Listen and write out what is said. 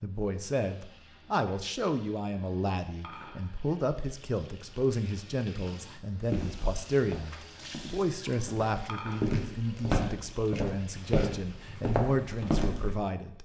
The boy said, "I will show you I am a laddie," and pulled up his kilt, exposing his genitals and then his posterior. Boisterous laughter greeted his indecent exposure and suggestion, and more drinks were provided.